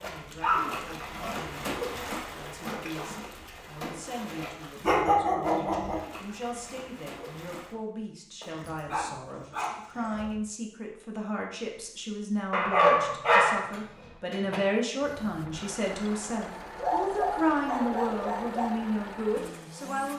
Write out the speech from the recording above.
You shall stay there, and your poor beast shall die of sorrow, crying in secret for the hardships she was now obliged to suffer. But in a very short time she said to herself, all the crying in the world will do me no good, so I will